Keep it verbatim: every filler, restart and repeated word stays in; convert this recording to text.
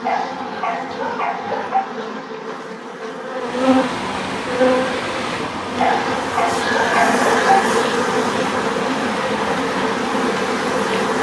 (no speech)